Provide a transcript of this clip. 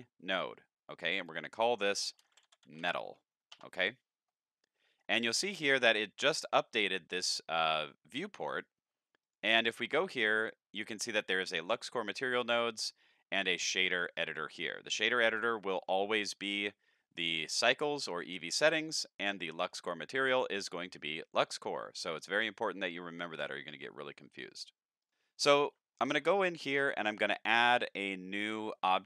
node, okay? And we're going to call this metal, okay? And you'll see here that it just updated this viewport. And if we go here, you can see that there is a LuxCore material nodes and a shader editor here. The shader editor will always be the cycles or EV settings, and the LuxCore material is going to be LuxCore. So it's very important that you remember that, or you're going to get really confused. So I'm going to go in here and I'm going to add a new object